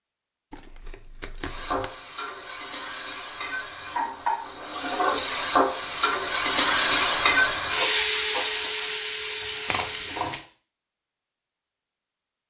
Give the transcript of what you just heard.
(no speech)